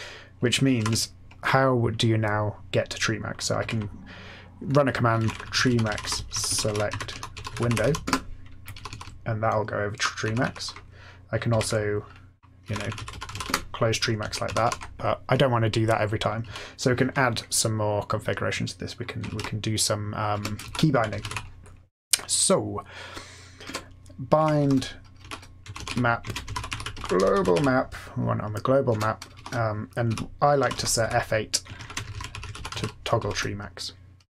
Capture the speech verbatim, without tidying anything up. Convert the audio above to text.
which means how do you now get to tree max? So I can run a command tree max select window, and that'll go over tree max. I can also, you know, close tree max like that, but I don't want to do that every time. So we can add some more configuration to this. We can we can do some um, key binding. So bind map global map. We want it on the global map, um, and I like to set F eight to toggle tree max.